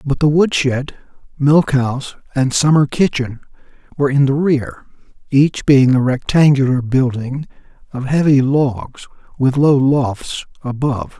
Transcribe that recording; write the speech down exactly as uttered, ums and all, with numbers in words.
But the woodshed, milk house, and summer kitchen were in the rear, each being a rectangular building of heavy logs with low lofts above.